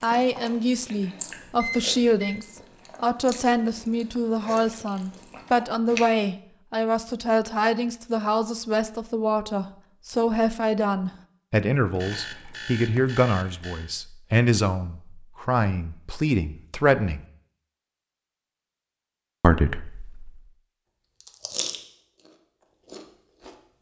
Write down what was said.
I am Gisli, of the Shieldings. Otto sendeth me to the Hallson. But on the way I was to tell tidings to the houses west of the water. So have I done. At intervals he could hear Gunnar's voice, and his own, crying, pleading, threatening. Parted.